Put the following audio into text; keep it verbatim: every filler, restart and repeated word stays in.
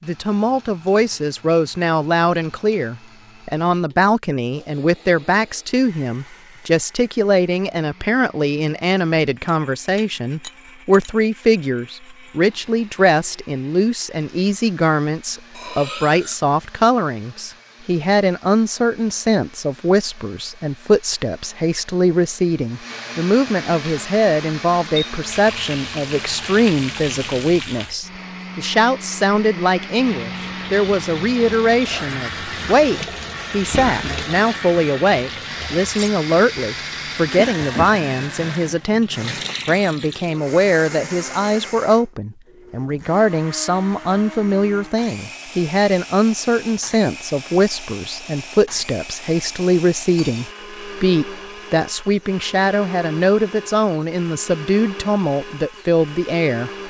The tumult of voices rose now loud and clear, and on the balcony, and with their backs to him, gesticulating and apparently in animated conversation, were three figures, richly dressed in loose and easy garments of bright soft colorings. He had an uncertain sense of whispers and footsteps hastily receding. The movement of his head involved a perception of extreme physical weakness. The shouts sounded like English. There was a reiteration of, "Wait!" He sat, now fully awake, listening alertly, forgetting the viands in his attention. Graham became aware that his eyes were open and regarding some unfamiliar thing. He had an uncertain sense of whispers and footsteps hastily receding. Beat, that sweeping shadow had a note of its own in the subdued tumult that filled the air.